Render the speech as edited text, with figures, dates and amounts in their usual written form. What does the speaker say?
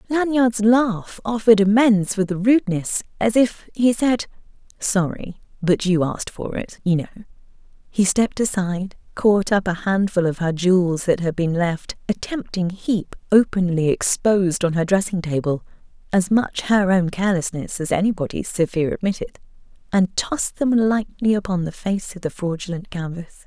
Lanyard's laugh offered amends for the rudeness, as if he said, "Sorry, but you asked for it, you know." He stepped aside, caught up a handful of her jewels that had been left, a tempting heap openly exposed on her dressing table, as much her own carelessness as anybody's, Sophia admitted, and tossed them lightly upon the face of the fraudulent canvas.